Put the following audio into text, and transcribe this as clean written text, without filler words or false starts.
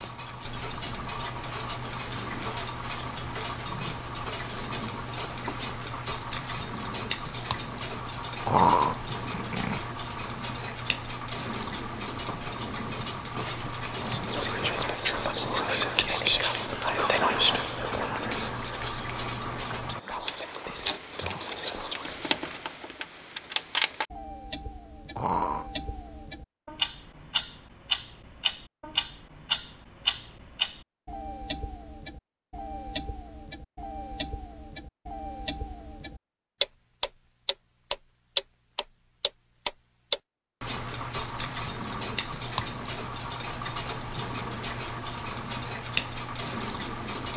(no speech)